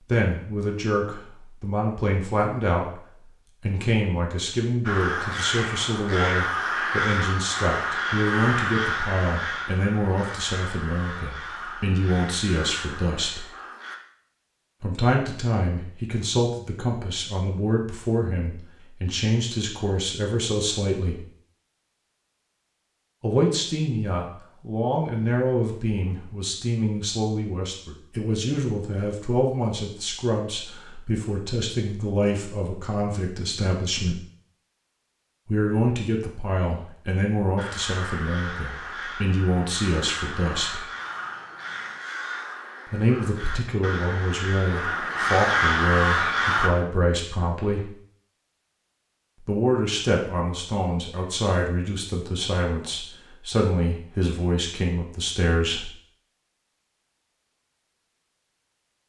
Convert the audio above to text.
Then, with a jerk, the monoplane flattened out and came like a skimming bird to the surface of the water. The engines stopped. We were going to get the pile, and then we're off to South America, and you won't see us for dust. From time to time, he consulted the compass on the board before him and changed his course ever so slightly. A white steam yacht, long and narrow of beam, was steaming slowly westward. It was usual to have 12 months at the scrubs before testing the life of a convict establishment. We are going to get the pile, and then we're off to South America, and you won't see us for dust. The name of the particular one was Ray. Faulkner Ray, replied Bryce promptly. The warder's step on the stones outside reduced them to silence. Suddenly, his voice came up the stairs.